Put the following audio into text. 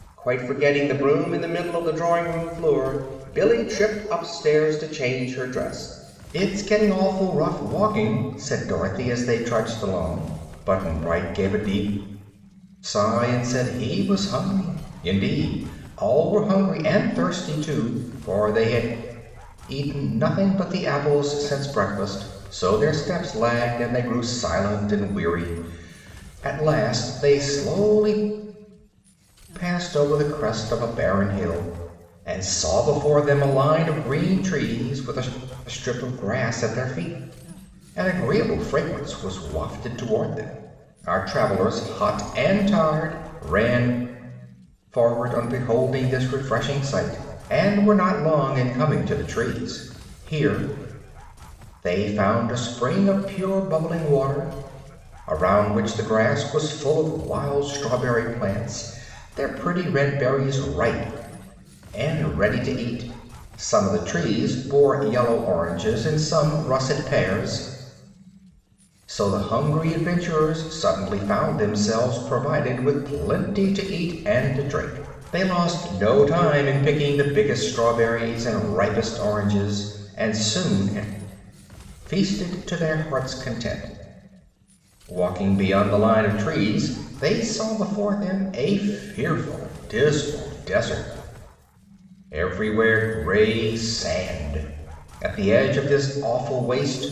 Quite forgetting the broom in the middle of the drawing-room floor, Billy tripped upstairs to change her dress. "It's getting awful rough walking," said Dorothy as they trudged along. Button-Bright gave a deep sigh and said he was hungry. Indeed, all were hungry and thirsty too, for they had eaten nothing but the apples since breakfast, so their steps lagged and they grew silent and weary. At last they slowly passed over the crest of a barren hill, and saw before them a line of green trees with a strip of grass at their feet. An agreeable fragrance was wafted toward them. Our travelers, hot and tired, ran forward on beholding this refreshing sight, and were not long in coming to the trees. Here they found a spring of pure bubbling water, around which the grass was full of wild strawberry plants, their pretty red berries ripe and ready to eat. Some of the trees bore yellow oranges and some russet pears, so the hungry adventurers suddenly found themselves provided with plenty to eat and to drink. They lost no time in picking the biggest strawberries and ripest oranges, and soon feasted to their heart's content. Walking beyond the line of trees, they saw before them a fearful, dismal desert. Everywhere gray sand. At the edge of this awful waste